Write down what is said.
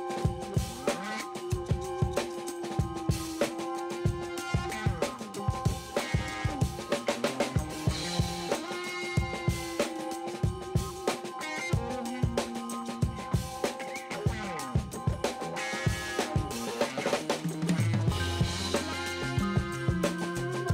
(no speech)